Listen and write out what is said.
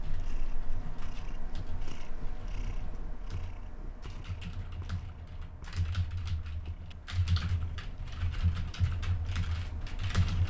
(no speech)